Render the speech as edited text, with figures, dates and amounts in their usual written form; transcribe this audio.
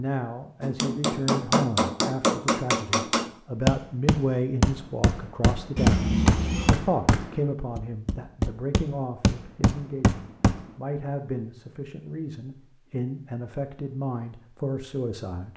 Now, as he returned home after the tragedy, about midway in his walk across the downs, the thought came upon him that the breaking off of his engagement might have been sufficient reason in an affected mind for suicide.